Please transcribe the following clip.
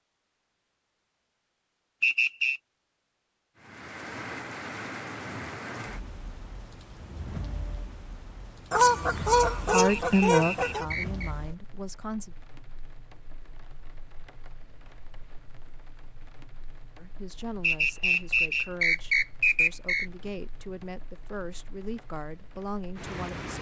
Heart and love, body and mind was conceived. His gentleness and his great courage opened the gate to admit the first relief guard belonging to one of the